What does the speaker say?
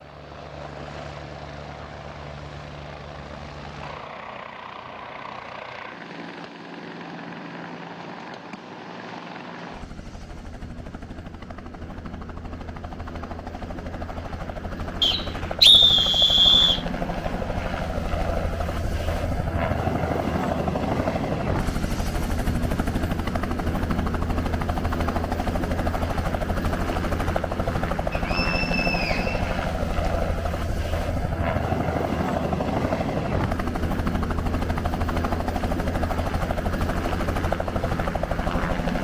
(no speech)